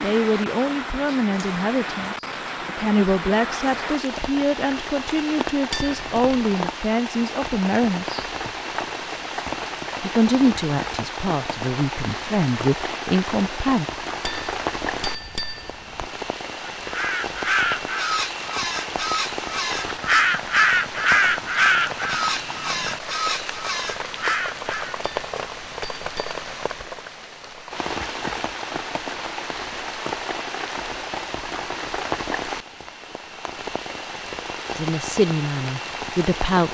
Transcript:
They were the only permanent inhabitants. The cannibal blacks had disappeared and continued to exist only in the fancies of the mariners. He continued to act his part of a weakened friend with incomparable... in a silly manner, with the pout